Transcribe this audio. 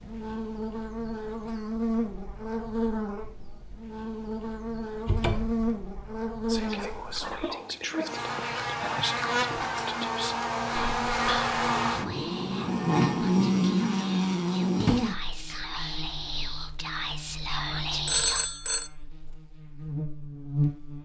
Everything was leading to truth, and I should continue to do so. You will die slowly.